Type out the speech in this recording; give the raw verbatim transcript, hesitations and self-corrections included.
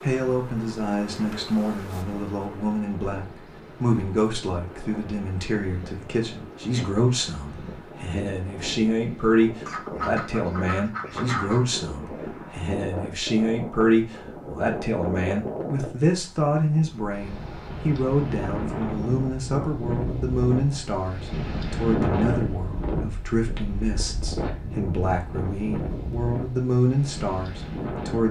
Pale opened his eyes next morning on the little old woman in black, moving ghost-like through the dim interior to the kitchen. She's growed some, and if she ain't pretty, well, I'd tell a man. She's growed some, and if she ain't pretty, well, I'd tell a man. With this thought in his brain, he rode down from the luminous upper world of the moon and stars toward the netherworld of drifting mists and black ravine. World of the moon and stars toward